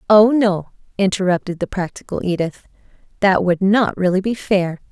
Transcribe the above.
"Oh, no," interrupted the practical Edith. "That would not really be fair.